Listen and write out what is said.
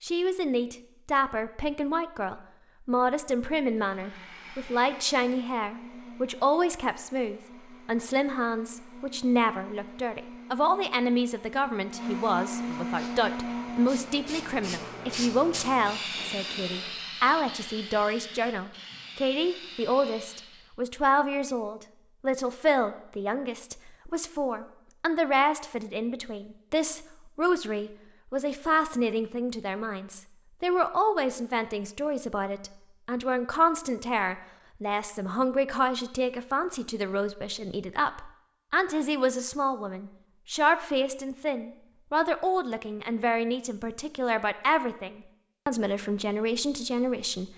She was a neat, dapper, pink and white girl, modest and prim in manner, with light shiny hair, which always kept smooth, and slim hands, which never looked dirty. Of all the enemies of the government, he was, without doubt, the most deeply criminal. "If you won't tell," said Katy, "I'll let you see Dorry's journal." Katy, the oldest, was 12 years old. Little Phil, the youngest, was 4, and the rest fitted in between. This rosary was a fascinating thing to their minds. They were always inventing stories about it, and were in constant terror lest some hungry cow should take a fancy to the rosebush and eat it up. Aunt Izzie was a small woman, sharp-faced and thin, rather old-looking and very neat and particular about everything, transmitted from generation to generation.